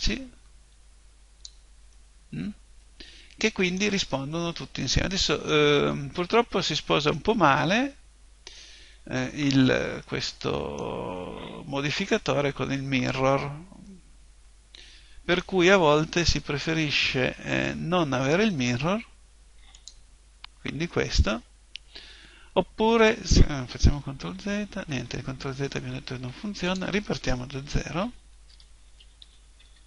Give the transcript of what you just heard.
sì? Che quindi rispondono tutti insieme. Adesso purtroppo si sposa un po' male questo modificatore con il mirror, per cui a volte si preferisce non avere il mirror, quindi questo, oppure facciamo CTRL Z, niente, il CTRL Z abbiamo detto che non funziona, ripartiamo da zero.